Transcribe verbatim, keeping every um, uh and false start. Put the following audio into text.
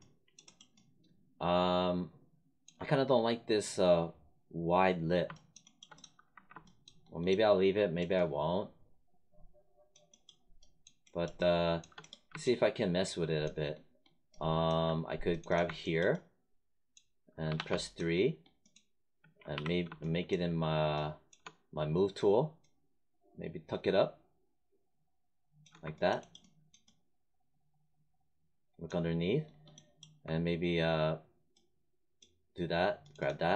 Um, I kind of don't like this uh, wide lip. Well, maybe I'll leave it, maybe I won't. But uh, see if I can mess with it a bit. Um, I could grab here and press three and maybe make it in my my move tool. Maybe tuck it up like that. Look underneath and maybe uh, do that. Grab that.